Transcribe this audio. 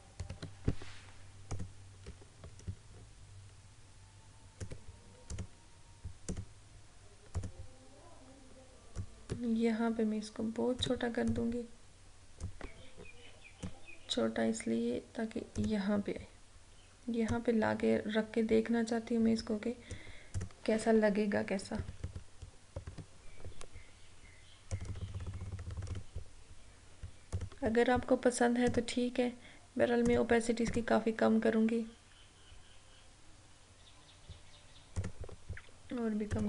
यहाँ पे मैं इसको बहुत छोटा कर दूंगी, छोटा इसलिए ताकि यहाँ पे आए। यहाँ पे लाके रख के देखना चाहती हूँ मैं इसको कि कैसा लगेगा कैसा। अगर आपको पसंद है तो ठीक है, बहरहाल मैं ओपेसिटी इसकी काफ़ी कम करूँगी और भी कम